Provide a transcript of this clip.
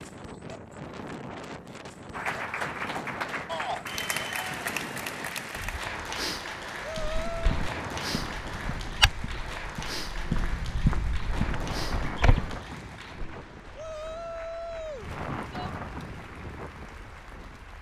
(no speech)